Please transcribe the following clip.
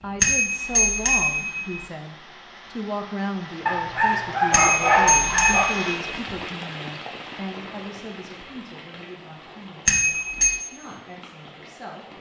"I did so long," he said, "to walk round the old place with you the other day before these people came in, and I was so disappointed when you would not come with me. Not excellent yourself,